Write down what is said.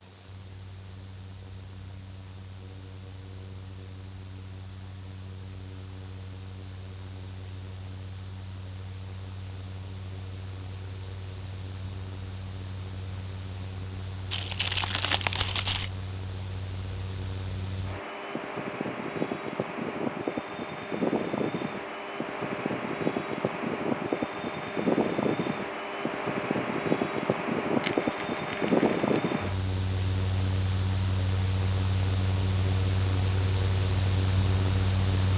(no speech)